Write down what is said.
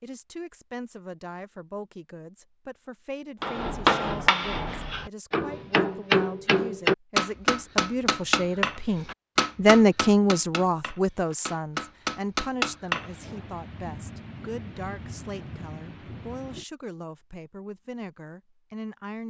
It is too expensive a dye for bulky goods, but for faded fancy shawls and ribbons it is quite worth the while to use it, as it gives a beautiful shade of pink. Then the king was wroth with those sons, and punished them as he thought best. Good dark slate color, boil sugar loaf paper with vinegar in an iron